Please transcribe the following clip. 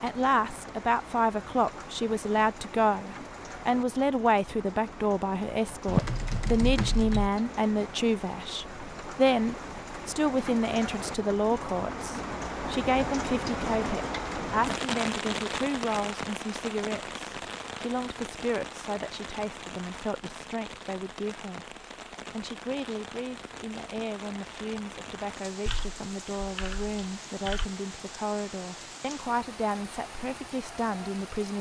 At last, about 5 o'clock, she was allowed to go, and was led away through the back door by her escort, the Nizhny man and the Chuvash. Then, still within the entrance to the law courts, she gave them 50 kopek, asking them to get her 2 rolls and some cigarettes. She longed for spirits so that she tasted them and felt the strength they would give her, and she greedily breathed in the air when the fumes of tobacco reached her from the door of a room that opened into the corridor, then quieted down and sat perfectly stunned in the prisoner's